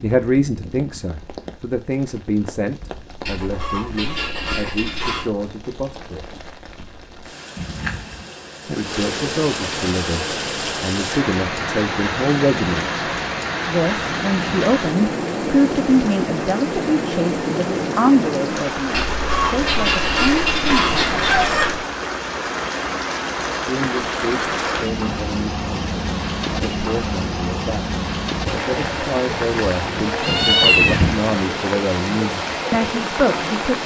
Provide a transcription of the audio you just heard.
He had reason to think so, for the things had been sent, had left England, had reached the shores of the Bosphorus. It was built for soldiers to live in, and was big enough to take in whole regiments. This, when she opened, proved to contain a delicately shaped little envelope opener, shaped like a tiny pencil. Seeing this big, thin envelope opener, put forth under her back, but what a surprise they were to be taken by the Russian army for their own use. As she spoke, she took